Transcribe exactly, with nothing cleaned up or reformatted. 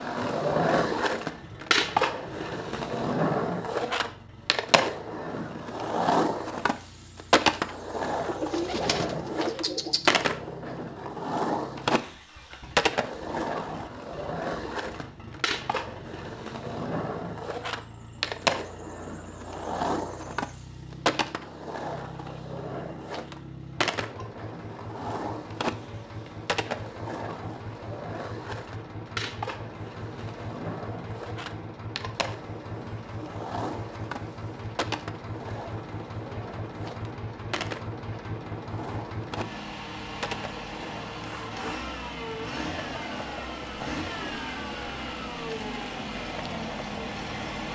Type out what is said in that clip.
(no speech)